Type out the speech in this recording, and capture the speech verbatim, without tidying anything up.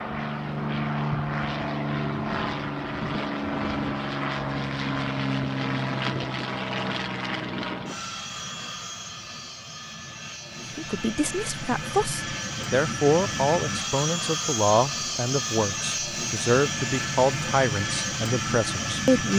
You could be dismissed without fuss. Therefore, all exponents of the law and of works deserve to be called tyrants and oppressors.